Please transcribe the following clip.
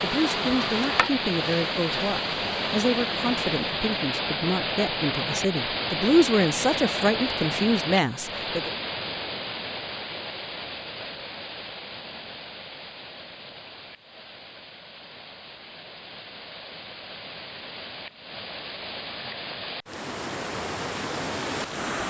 The Blueskins were not keeping a very close watch, as they were confident the Pinkies could not get into the city. The Blues were in such a frightened, confused mass that